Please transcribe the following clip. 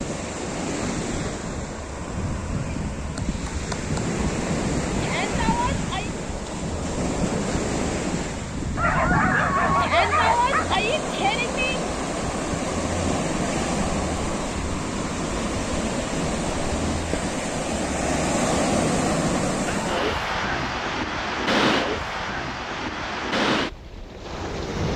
(no speech)